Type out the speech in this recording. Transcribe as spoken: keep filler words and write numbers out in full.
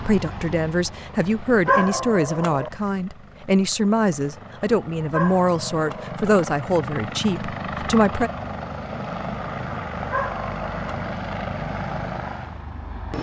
Pray, Doctor Danvers, have you heard any stories of an odd kind? Any surmises? I don't mean of a moral sort, for those I hold very cheap. To my pre-